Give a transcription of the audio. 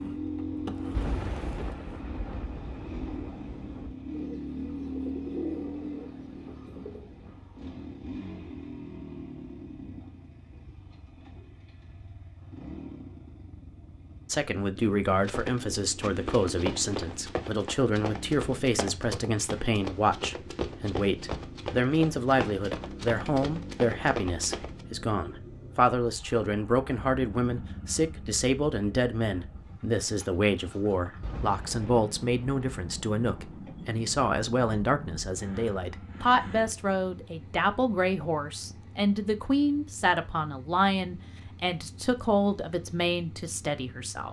Second, with due regard for emphasis toward the close of each sentence. Little children with tearful faces pressed against the pane watch and wait. Their means of livelihood, their home, their happiness is gone. Fatherless children, broken-hearted women, sick, disabled, and dead men. This is the wage of war. Locks and bolts made no difference to Anouk, and he saw as well in darkness as in daylight. Pot Best rode a dapple-gray horse, and the queen sat upon a lion and took hold of its mane to steady herself.